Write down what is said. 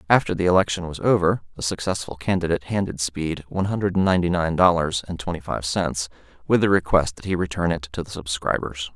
After the election was over, the successful candidate handed Speed $199.25 with the request that he return it to the subscribers.